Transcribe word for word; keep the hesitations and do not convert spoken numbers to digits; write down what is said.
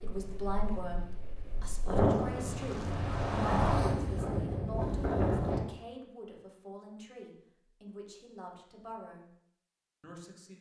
It was the blind worm. A spotted grey streak. My eyes was leaning aloft towards the decayed wood of a fallen tree, in which he loved to burrow. Nor succeed